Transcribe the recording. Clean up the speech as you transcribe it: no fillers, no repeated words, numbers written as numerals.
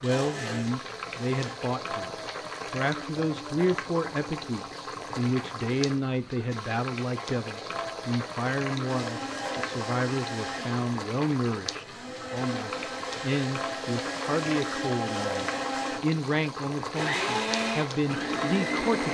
Well, they had fought him. For after those 3 or 4 epic weeks, in which day and night they had battled like devils, in fire and water, the survivors were found well nourished, almost, and with hardly a cold in them, in rank on the 20th, have been decorticated.